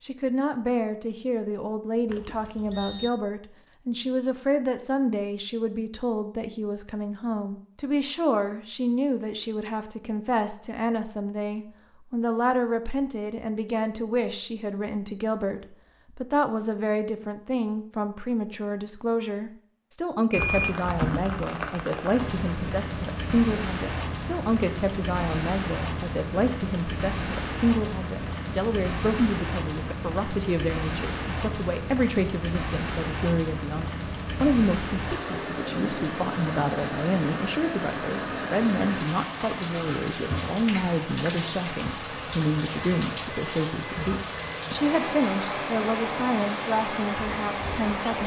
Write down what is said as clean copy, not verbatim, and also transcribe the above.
She could not bear to hear the old lady talking about Gilbert, and she was afraid that some day she would be told that he was coming home. To be sure, she knew that she would have to confess to Anna some day, when the latter repented and began to wish she had written to Gilbert, but that was a very different thing from premature disclosure. Still Uncas kept his eye on Magdalen, as if life to him possessed but a single object. Still Uncas kept his eye on Magdalen, as if life to him possessed but a single object. Delawares broke into the cover with the ferocity of their natures and swept away every trace of resistance by the fury of the onslaught. One of the most conspicuous of the chiefs who fought in the Battle of Miami assured the rifles that red men do not fight the warriors with long knives and leather stockings, tending the dragoons with their soldiers and boots. She had finished. There was a silence lasting perhaps 10 seconds.